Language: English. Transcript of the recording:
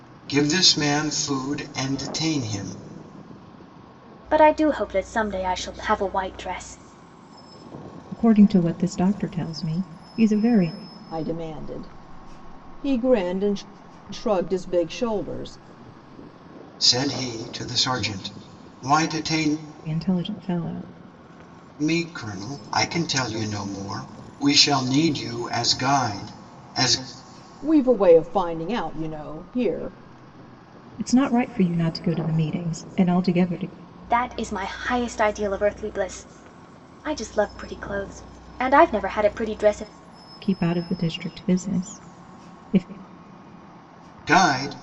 Give this man food and detain him. But I do hope that someday I shall have a white dress. According to what this doctor tells me, he's a very... I demanded. He grinned and shrugged his big shoulders. Said he to the sergeant, "Why detain..." Intelligent fellow. "Me, Colonel, I can tell you no more. We shall need you as guide, as..." "We've a way of finding out, you know, here." "It's not right for you not to go to the meetings, and altogether to..." "That is my highest ideal of earthly bliss. I just love pretty clothes, and I've never had a pretty dress." "Keep out of the district business. If..." "Guide